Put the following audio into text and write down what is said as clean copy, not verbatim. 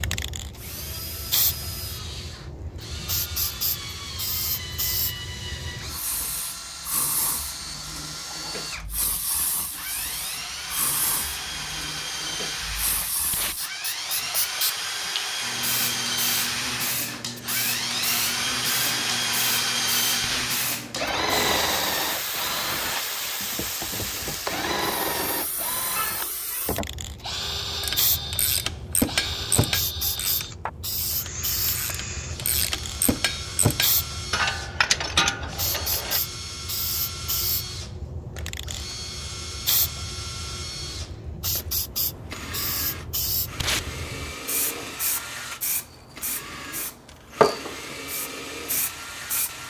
(no speech)